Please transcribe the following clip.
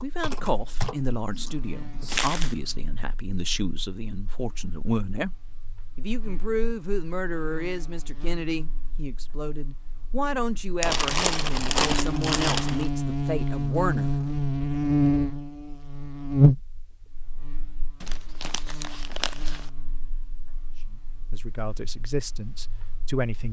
We found Cuff in the large studio, obviously unhappy in the shoes of the unfortunate Werner. "If you can prove who the murderer is, Mr. Kennedy," he exploded, "why don't you apprehend him before someone else meets the fate of Werner?" As regards its existence to anything